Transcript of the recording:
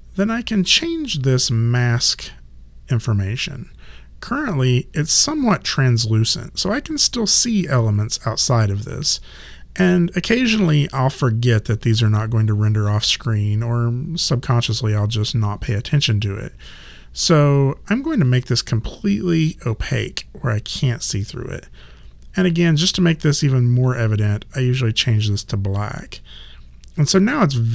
then I can change this mask information. Currently, it's somewhat translucent, so I can still see elements outside of this. And occasionally I'll forget that these are not going to render off screen, or subconsciously I'll just not pay attention to it. So I'm going to make this completely opaque where I can't see through it. And again, just to make this even more evident, I usually change this to black. And so now it's